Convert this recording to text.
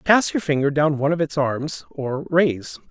Pass your finger down one of its arms, or rays.